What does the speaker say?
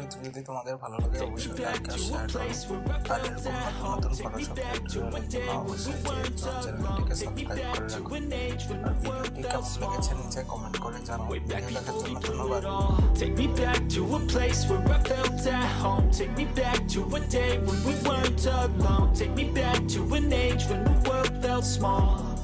যদি তোমাদের ভালো লাগে অবশ্যই লাইক আর শেয়ার করো আর এরকম নতুন ফটোশপ টিউটোরিয়ালের জন্য অবশ্যই চ্যানেলটিকে সাবস্ক্রাইব করে রাখো আর ভিডিওটি কেমন লেগেছে নিচে কমেন্ট করে জানাও ভিডিও দেখার জন্য ধন্যবাদ Take me back to a place where I felt at home Take me back to a day when we weren't alone Take me back to an age when the world felt small